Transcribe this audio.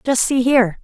Just see here.